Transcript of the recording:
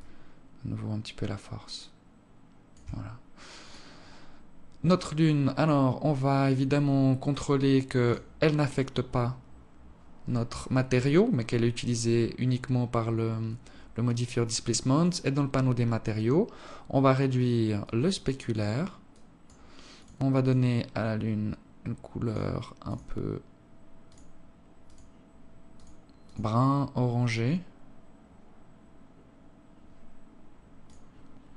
À nouveau un petit peu la force. Voilà. Notre lune, alors on va évidemment contrôler qu'elle n'affecte pas notre matériau, mais qu'elle est utilisée uniquement par le modifier displacement. Et dans le panneau des matériaux, on va réduire le spéculaire. On va donner à la lune une couleur un peu brun orangé.